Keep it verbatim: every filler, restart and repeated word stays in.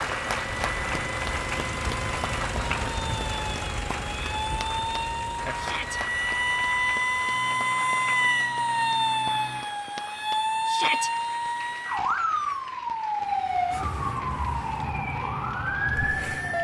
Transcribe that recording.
(no speech)